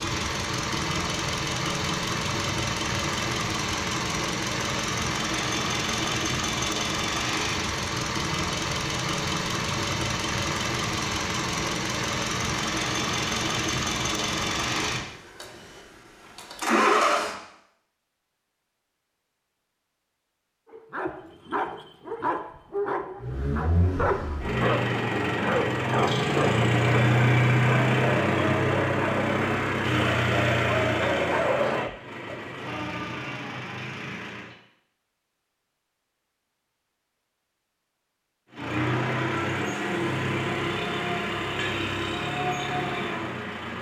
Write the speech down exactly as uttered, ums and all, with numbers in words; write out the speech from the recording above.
(no speech)